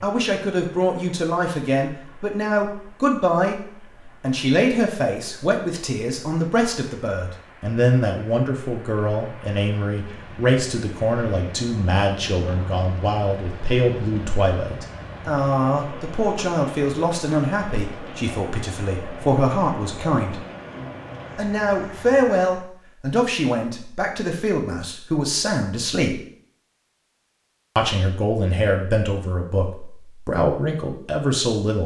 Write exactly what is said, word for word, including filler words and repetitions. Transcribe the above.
I wish I could have brought you to life again, but now, goodbye." And she laid her face, wet with tears, on the breast of the bird. And then that wonderful girl and Amory raced to the corner like two mad children gone wild with pale blue twilight. "Ah, the poor child feels lost and unhappy," she thought pitifully, for her heart was kind. "And now, farewell." And off she went, back to the field mouse, who was sound asleep. Watching her golden hair bent over a book, brow wrinkled ever so little.